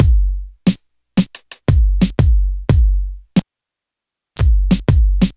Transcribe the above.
(no speech)